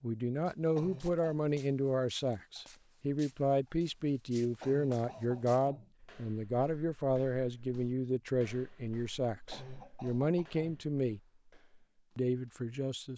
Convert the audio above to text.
We do not know who put our money into our sacks." He replied, "Peace be to you. Fear not. Your God and the God of your father has given you the treasure in your sacks. Your money came to me." David for justice.